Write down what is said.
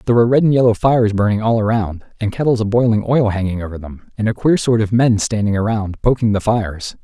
There were red and yellow fires burning all around, and kettles of boiling oil hanging over them, and a queer sort of men standing around, poking the fires.